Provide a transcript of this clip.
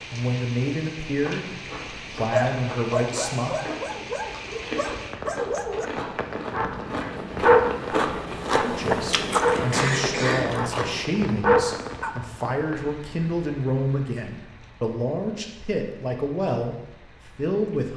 And when the maiden appeared, clad in her white smock, torches and some straw and some shavings and fires were kindled in Rome again. The large pit, like a well, filled with